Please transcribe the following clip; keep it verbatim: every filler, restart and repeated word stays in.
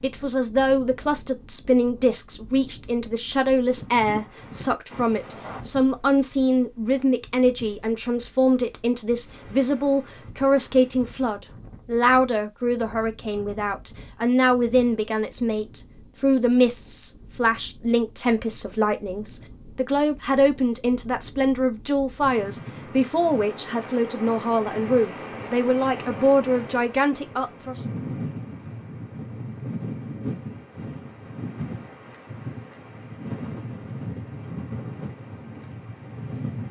It was as though the clustered spinning discs reached into the shadowless air, sucked from it some unseen rhythmic energy and transformed it into this visible, coruscating flood. Louder grew the hurricane without, and now within began its mate. Through the mists flashed linked tempests of lightnings. The globe had opened into that splendor of dual fires, before which had floated Norhala and Ruth. They were like a border of gigantic upthrust...